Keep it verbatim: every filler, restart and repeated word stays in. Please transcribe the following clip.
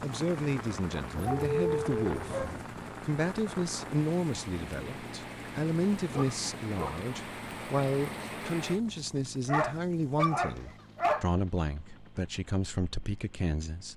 Observe, ladies and gentlemen, the head of the wolf. Combativeness enormously developed, alimentiveness large, while conscientiousness is entirely wanting. Drawn a blank, but she comes from Topeka, Kansas.